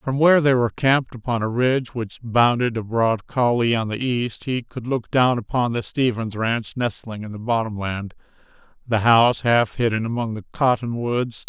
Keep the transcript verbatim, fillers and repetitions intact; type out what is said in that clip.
From where they were camped upon a ridge which bounded a broad coulee on the east, he could look down upon the Stevens ranch nestling in the bottomland, the house half hidden among the cottonwoods